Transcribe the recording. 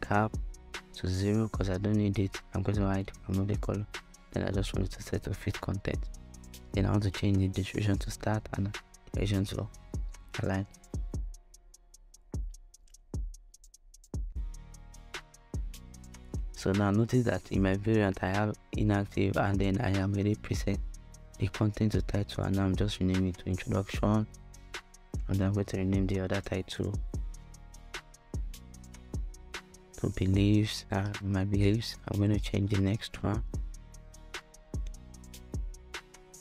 cap to 0 because I don't need it. I'm going to hide remove the color. Then I just want it to set to fit content. Then I want to change the distribution to start and direction to align. So now notice that in my variant I have inactive and then I have already preset the content to title, and now I'm just renaming it to introduction, and then I'm going to rename the other title to beliefs. My beliefs, I'm going to change the next one